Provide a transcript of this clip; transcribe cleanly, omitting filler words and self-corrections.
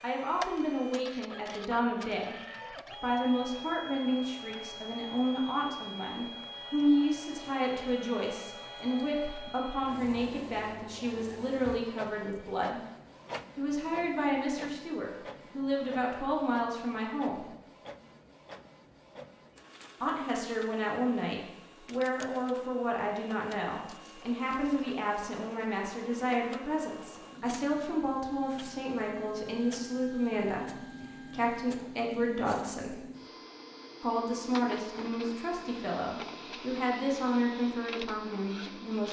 I have often been awakened at the dawn of day by the most heart-rending shrieks of an own aunt of mine, whom he used to tie up to a joist and whip upon her naked back till she was literally covered with blood. He was hired by a Mr. Stewart, who lived about 12 miles from my home. Aunt Hester went out one night, where or for what I do not know, and happened to be absent when my master desired her presence. I sailed from Baltimore for St. Michael's in the sloop Amanda, Captain Edward Dodson, called the smartest and most trusty fellow, who had this honor conferred upon him, the most